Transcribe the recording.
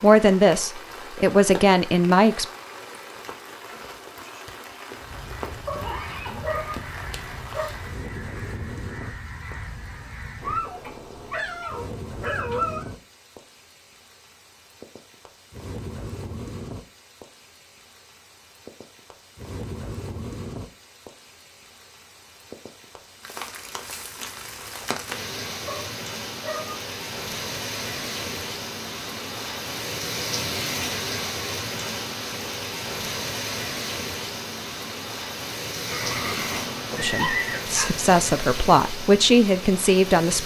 More than this, it was again in my experience. Success of her plot, which she had conceived on the